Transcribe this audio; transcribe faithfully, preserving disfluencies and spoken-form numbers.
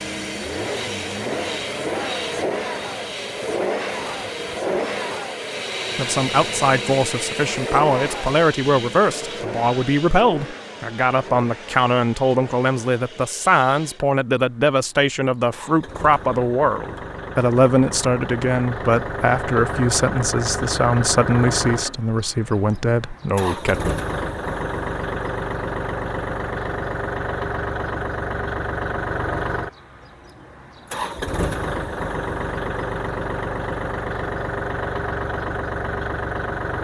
With some outside force of sufficient power, its polarity were reversed, the bar would be repelled. I got up on the counter and told Uncle Emsley that the signs pointed to the devastation of the fruit crop of the world. At eleven it started again, but after a few sentences the sound suddenly ceased and the receiver went dead. No ketchup.